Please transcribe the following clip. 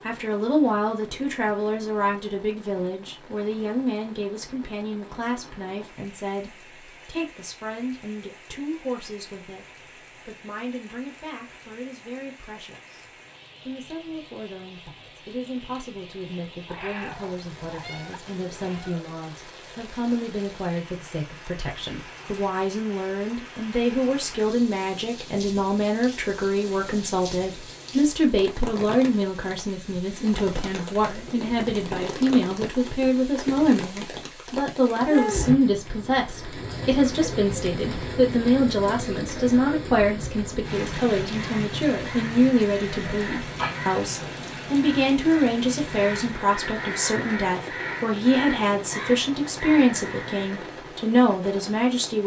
After a little while the two travelers arrived at a big village, where the young man gave his companion a clasp knife, and said: "Take this, friend, and get 2 horses with it; but mind and bring it back, for it is very precious." In the sum of the foregoing facts, it is impossible to admit that the brilliant colours of butterflies, and of some few moths, have commonly been acquired for the sake of protection. The wise and learned, and they who were skilled in magic and in all manner of trickery, were consulted. Mr. Bate put a large male Carcinus nivis into a pan of water, inhabited by a female which was paired with a smaller male, but the latter was soon dispossessed. It has just been stated that the male Gelasimus does not acquire his conspicuous colours until mature and nearly ready to breed, and began to arrange his affairs in prospect of certain death, for he had had sufficient experience of the king to know that his Majesty